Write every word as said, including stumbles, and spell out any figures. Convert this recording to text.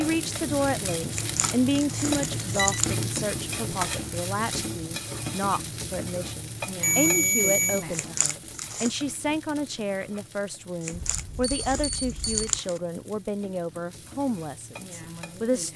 He reached the door at length, and being too much exhausted to search her pocket for the latchkey, knocked for admission. Yeah. Amy Hewitt opened to her, and she sank on a chair in the first room, where the other two Hewitt children were bending over home lessons, yeah, with a